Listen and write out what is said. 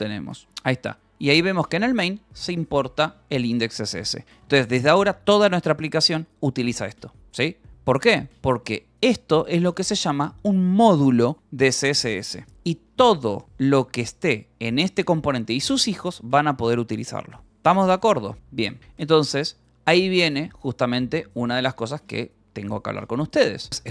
tenemos. Ahí está. Y ahí vemos que en el main se importa el index.cs. Entonces, desde ahora toda nuestra aplicación utiliza esto, ¿sí? ¿Por qué? Porque esto es lo que se llama un módulo de CSS. Y todo lo que esté en este componente y sus hijos van a poder utilizarlo. ¿Estamos de acuerdo? Bien. Entonces, ahí viene justamente una de las cosas que tengo que hablar con ustedes.